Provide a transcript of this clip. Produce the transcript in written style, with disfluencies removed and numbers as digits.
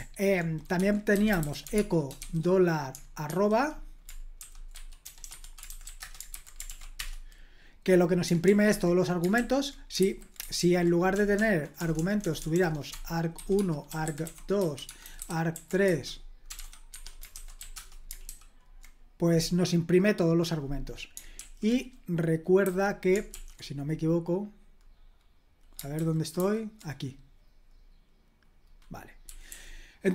También teníamos eco dólar arroba, que lo que nos imprime es todos los argumentos. Si en lugar de tener argumentos tuviéramos arg1, arg2, arg3, pues nos imprime todos los argumentos. Y recuerda que, si no me equivoco, a ver dónde estoy, aquí. Vale.